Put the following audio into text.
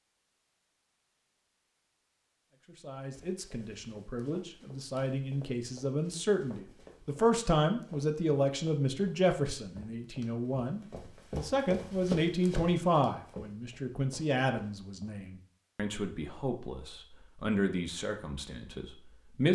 Exercised its conditional privilege of deciding in cases of uncertainty. The first time was at the election of Mr. Jefferson in 1801. The second was in 1825, when Mr. Quincy Adams was named. Would be hopeless under these circumstances.